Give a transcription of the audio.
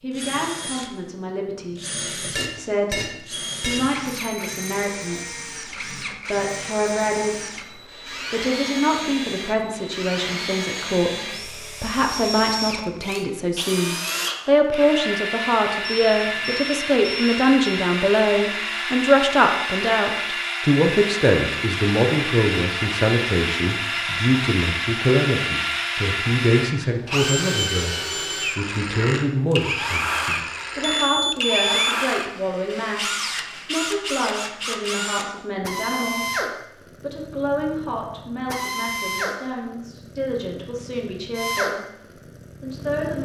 He began his compliment on my liberty, said he might pretend us and American it, but, however, added that if it had not been for the present situation of things at court, perhaps I might not have obtained it so soon. They are portions of the heart of the earth that have escaped from the dungeon down below, and rushed up and out. To what extent is the modern progress in sanitation due to natural calamity? For a few days he sent forth another girl, which returned with mud. For the heart of the earth is a great wallowing mass, not of blood filling the hearts of men and animals, but of glowing hot, melted metals and stones. Diligent will soon be cheerful, and though the